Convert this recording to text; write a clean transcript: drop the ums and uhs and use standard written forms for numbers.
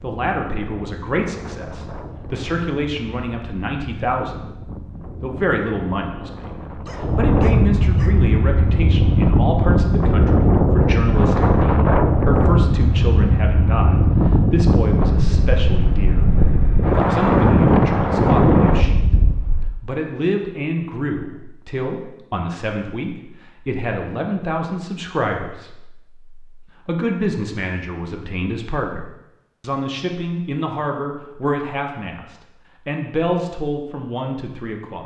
The latter paper was a great success, the circulation running up to 90,000, though very little money was made. But it gained Mr. Greeley a reputation in all parts of the country for journalistic merit. Her first 2 children having died, this boy was especially dear. Some of the New York journals fought the new sheet, but it lived and grew till, on the 7th week, it had 11,000 subscribers. A good business manager was obtained as partner. It was on the shipping in the harbor were at half-mast, and bells tolled from 1 to 3 o'clock.